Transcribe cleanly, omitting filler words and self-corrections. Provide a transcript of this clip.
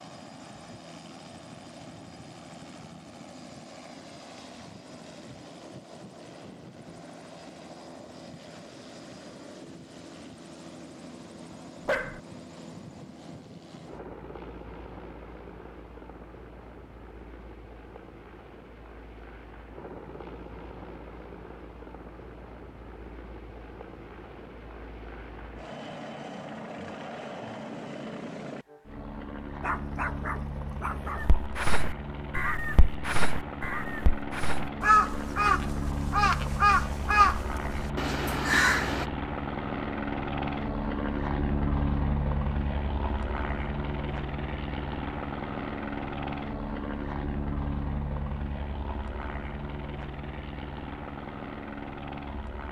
(no speech)